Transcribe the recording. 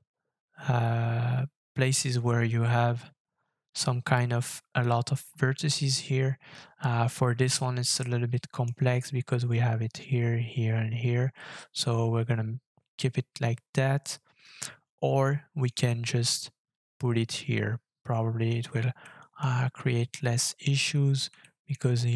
places where you have some kind of a lot of vertices here. For this one, it's a little bit complex because we have it here, here, and here. So we're gonna keep it like that, or we can just put it here. Probably it will create less issues because